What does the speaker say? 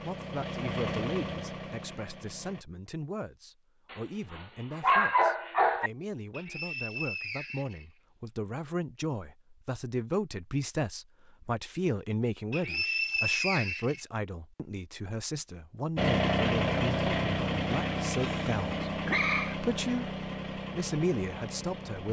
not that either of the ladies expressed this sentiment in words, or even in their thoughts. They merely went about their work that morning with the reverent joy that a devoted priestess might feel in making ready a shrine for its idol. To her sister one day when they had been talking about the black silk gowns. "But you..." Miss Amelia had stopped her with